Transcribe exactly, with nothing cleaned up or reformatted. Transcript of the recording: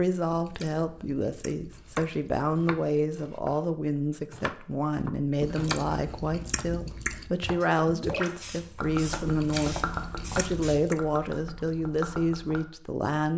resolved to help Ulysses, so she bound the ways of all the winds except one, and made them lie quite still. But she roused a good stiff breeze from the north, which should lay the waters till Ulysses reached the land